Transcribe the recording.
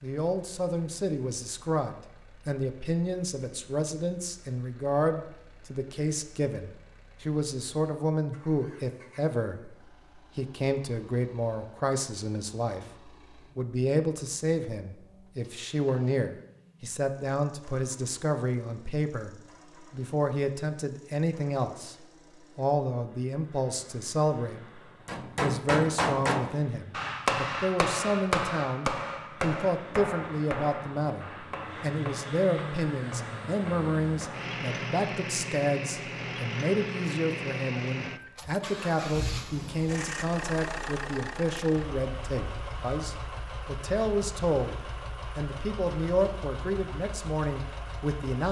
The old southern city was described, and the opinions of its residents in regard to the case given. She was the sort of woman who, if ever he came to a great moral crisis in his life, would be able to save him if she were near. He sat down to put his discovery on paper before he attempted anything else, although the impulse to celebrate was very strong within him. But there were some in the town who thought differently about the matter, and it was their opinions and murmurings that backed up Skaggs and made it easier for him when, at the Capitol, he came into contact with the official red tape. The tale was told, and the people of New York were greeted next morning with the announcement